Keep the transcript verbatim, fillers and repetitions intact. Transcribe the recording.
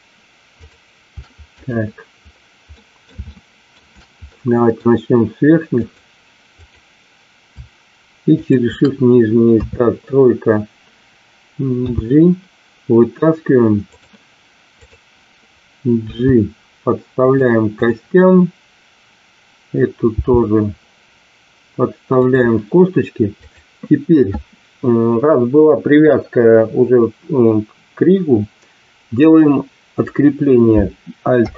Так. Давайте начнем с верхних. И через shift нижний. Так, тройка. G. Вытаскиваем. G. Подставляем костям. Эту тоже подставляем косточки. Теперь, раз была привязка уже к ригу, делаем открепление Alt